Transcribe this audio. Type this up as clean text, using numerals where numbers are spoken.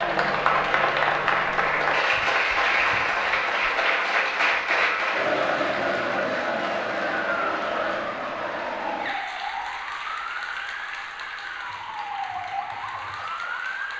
(no speech)